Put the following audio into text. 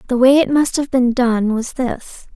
The way it must have been done was this.